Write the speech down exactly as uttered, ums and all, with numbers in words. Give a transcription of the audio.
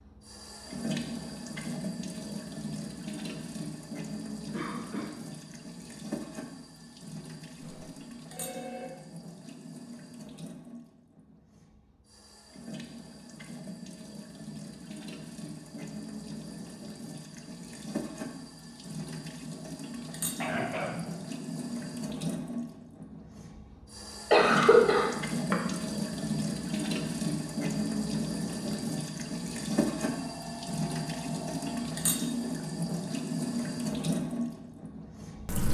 (no speech)